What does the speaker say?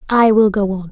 I will go on.